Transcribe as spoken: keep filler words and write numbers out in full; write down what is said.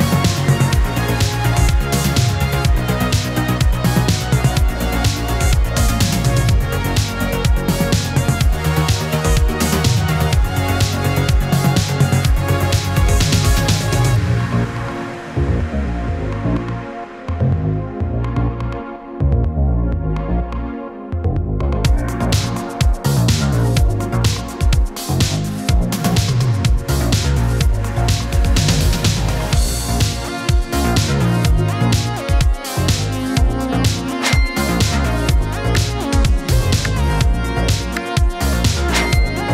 (no speech)